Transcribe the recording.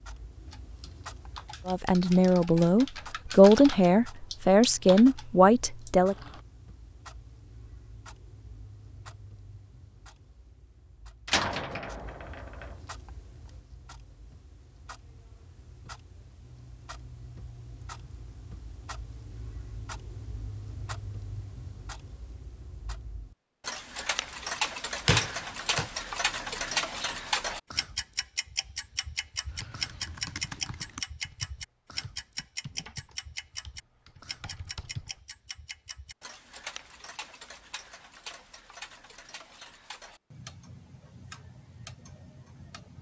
above and narrow below, golden hair, fair skin, white, delicate.